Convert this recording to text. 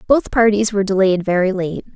Both parties were delayed very late.